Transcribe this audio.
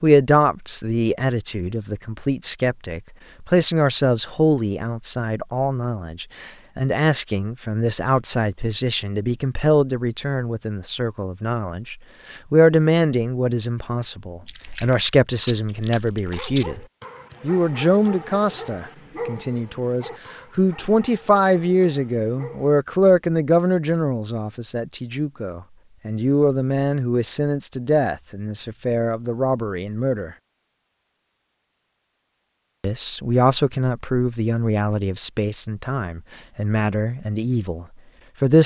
We adopt the attitude of the complete skeptic, placing ourselves wholly outside all knowledge, and asking from this outside position to be compelled to return within the circle of knowledge. We are demanding what is impossible, and our skepticism can never be refuted. "You are Joam da Costa," continued Torres, "who 25 years ago were a clerk in the Governor-General's office at Tijuco, and you are the man who was sentenced to death in this affair of the robbery and murder." We also cannot prove the unreality of space and time, and matter and evil. For this